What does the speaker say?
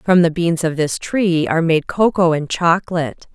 From the beans of this tree are made cocoa and chocolate.